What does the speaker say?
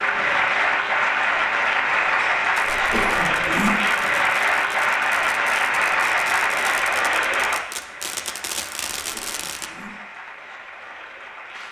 (no speech)